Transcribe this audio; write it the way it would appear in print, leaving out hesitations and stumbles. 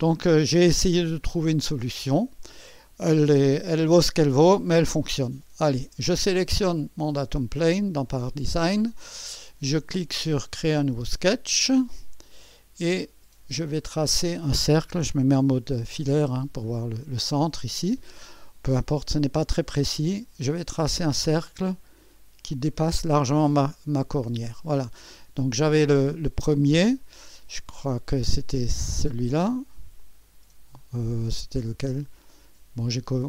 Donc j'ai essayé de trouver une solution. Elle vaut ce qu'elle vaut, mais elle fonctionne. Allez, je sélectionne mon datum plane dans Power Design. Je clique sur créer un nouveau sketch. Et je vais tracer un cercle. Je me mets en mode filaire hein, pour voir le centre ici. Peu importe, ce n'est pas très précis. Je vais tracer un cercle qui dépasse largement ma cornière. Voilà. Donc j'avais le premier. Je crois que c'était celui-là. C'était lequel? Bon, j'ai